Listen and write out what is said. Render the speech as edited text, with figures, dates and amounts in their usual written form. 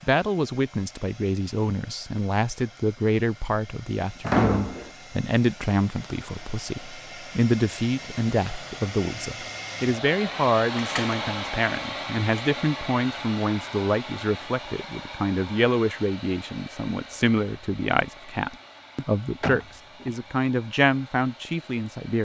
The battle was witnessed by Gracie's owners and lasted the greater part of the afternoon, then ended triumphantly for Pussy, in the defeat and death of the Weasel. It is very hard and semi-transparent, and has different points from whence the light is reflected with a kind of yellowish radiation somewhat similar to the eyes of Cat. Of the Turks is a kind of gem found chiefly in Siberia.